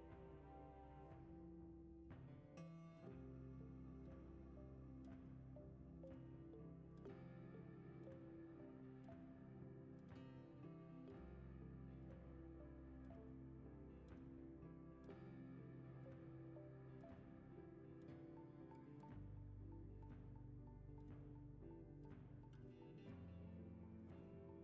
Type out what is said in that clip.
(no speech)